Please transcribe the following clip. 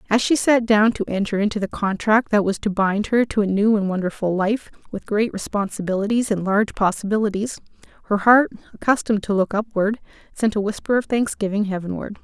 As she sat down to enter into the contract that was to bind her to a new and wonderful life with great responsibilities and large possibilities, her heart, accustomed to look upward, sent a whisper of thanksgiving heavenward.